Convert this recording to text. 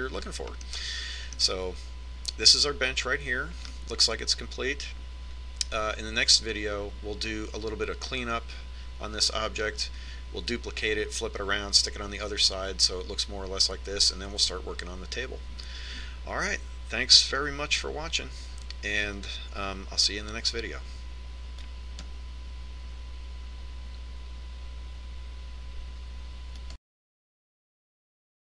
you're looking for. So this is our bench right here. Looks like it's complete. In the next video we'll do a little bit of cleanup on this object. We'll duplicate it, flip it around, stick it on the other side so it looks more or less like this, and then we'll start working on the table. Alright, thanks very much for watching, and I'll see you in the next video.